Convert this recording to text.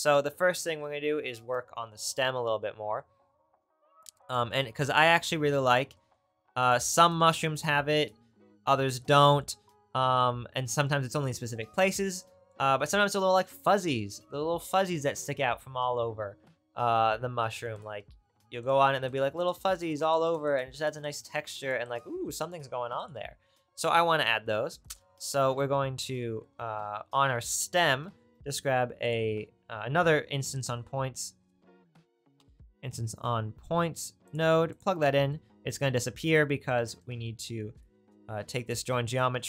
So the first thing we're going to do is work on the stem a little bit more. And because I actually really like, some mushrooms have it, others don't. And sometimes it's only in specific places. But sometimes they're little like fuzzies, the little fuzzies that stick out from all over the mushroom. Like you'll go on and there'll be like little fuzzies all over, and it just adds a nice texture and like, ooh, something's going on there. So I want to add those. So we're going to, on our stem, just grab another instance on points node, plug that in. It's going to disappear because we need to take this join geometry